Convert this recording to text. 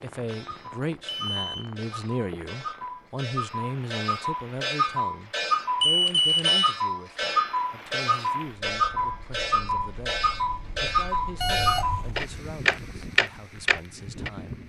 If a great man lives near you, one whose name is on the tip of every tongue, go and get an interview with him, obtain his views on the public questions of the day, describe his home and his surroundings, and how he spends his time.